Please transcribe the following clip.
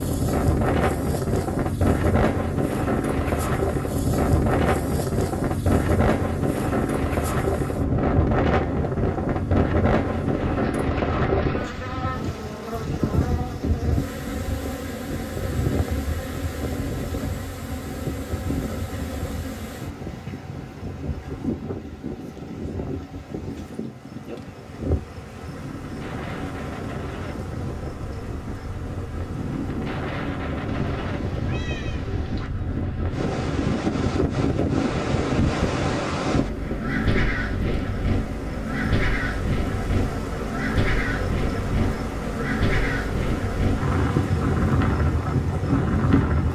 (no speech)